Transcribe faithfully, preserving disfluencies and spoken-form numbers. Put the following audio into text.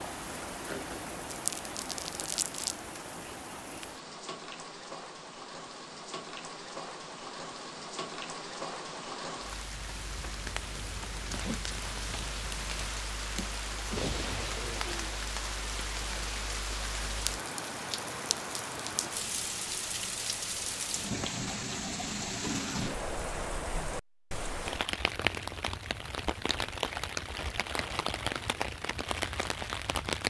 (no speech)